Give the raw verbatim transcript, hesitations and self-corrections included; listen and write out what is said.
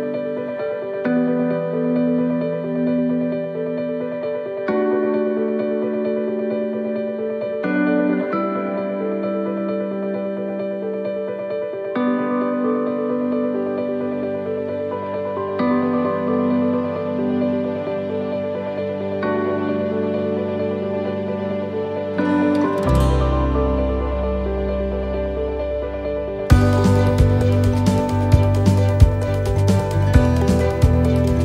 (no speech)